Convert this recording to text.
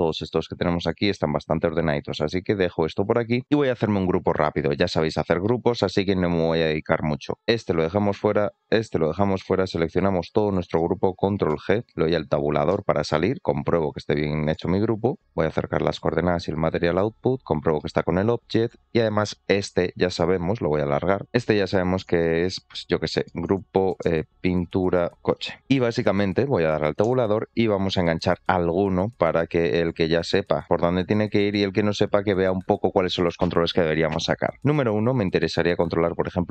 todos estos que tenemos aquí están bastante ordenaditos, así que dejo esto por aquí y voy a hacerme un grupo rápido. Ya sabéis hacer grupos, así que no me voy a dedicar mucho. Este lo dejamos fuera, este lo dejamos fuera, seleccionamos todo nuestro grupo, control G, le doy al tabulador para salir, compruebo que esté bien hecho mi grupo, voy a acercar las coordenadas y el material output, compruebo que está con el object y además este ya sabemos, lo voy a alargar, este ya sabemos que es, pues yo que sé, grupo pintura coche. Y básicamente voy a dar al tabulador y vamos a enganchar alguno para que el que ya sepa por dónde tiene que ir y el que no sepa que vea un poco cuáles son los controles que deberíamos sacar. Número 1, me interesaría controlar, por ejemplo,